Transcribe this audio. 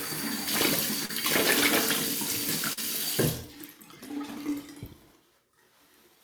(no speech)